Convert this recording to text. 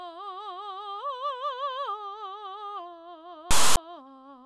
(no speech)